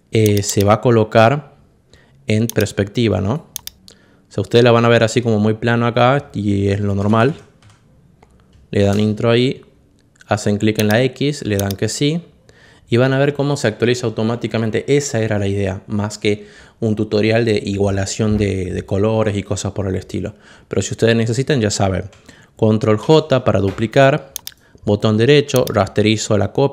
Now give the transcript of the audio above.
se va a colocar en perspectiva, ¿no? O sea, ustedes la van a ver así como muy plano acá y es lo normal. Le dan intro ahí, hacen clic en la X, le dan que sí y van a ver cómo se actualiza automáticamente. Esa era la idea, más que un tutorial de igualación de colores y cosas por el estilo. Pero si ustedes necesitan, ya saben, control J para duplicar, botón derecho, rasterizo la copia.